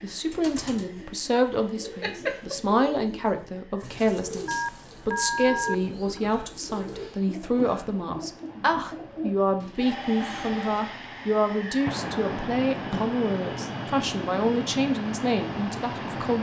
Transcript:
The superintendent preserved on his face the smile and character of carelessness; but scarcely was he out of sight than he threw off the mask. "Ah! you are beaten, Conrart; you are reduced to a play upon words, fashioned by only changing his name into that of Colbert.